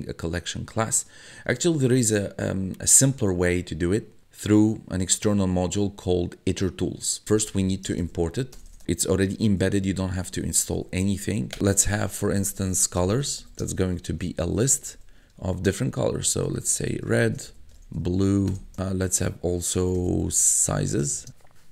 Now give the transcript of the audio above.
a collection class. Actually, there is a simpler way to do it through an external module called itertools. First, we need to import it. It's already embedded. You don't have to install anything. Let's have, for instance, colors. That's going to be a list of different colors. So let's say red, blue. Let's have also sizes.